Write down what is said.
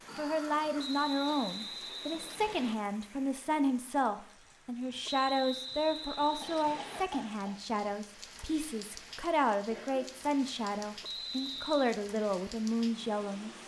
for her light is not her own, but is second-hand from the sun himself, and her shadows therefore also are second-hand shadows, pieces cut out of the great sun shadow, and colored a little with the moon's yellowness.